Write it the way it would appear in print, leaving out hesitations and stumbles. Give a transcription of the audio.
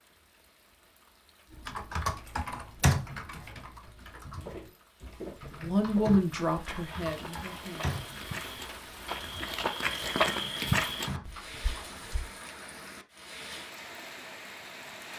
One woman dropped her head.